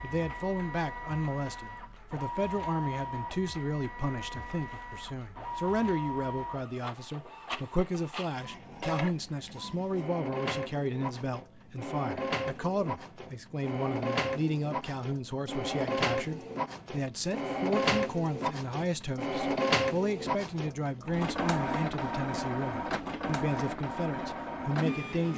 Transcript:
They had fallen back unmolested, for the Federal army had been too severely punished to think of pursuing. "Surrender, you rebel!" cried the officer, but quick as a flash, Calhoun snatched a small revolver which he carried in his belt, and fired. "I caught him!" exclaimed one of them, leading up Calhoun's horse which he had captured. They had set forth from Corinth in the highest hopes, fully expecting to drive Grant's army into the Tennessee River, through bands of Confederates who make it dangerous